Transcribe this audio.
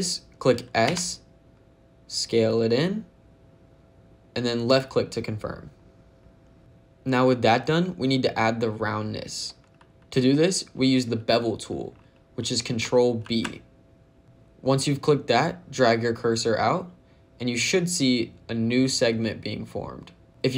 click S, scale it in, and then left click to confirm. Now with that done, we need to add the roundness. To do this, we use the bevel tool, which is Control B. Once you've clicked that, drag your cursor out, and you should see a new segment being formed.